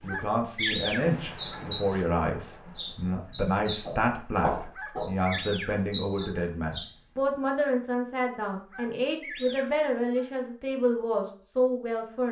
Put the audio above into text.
You can't see an inch before your eyes. The night's that black, he answered, bending over the dead man. Both mother and son sat down and ate with a better relish as the table was so well furnished.